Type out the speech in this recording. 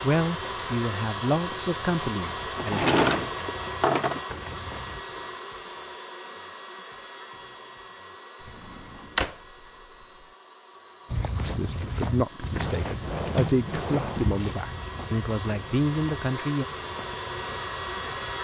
Well, you will have lots of company, Alexa. Listener could not be mistaken as he clapped him on the back. And it was like being in the country.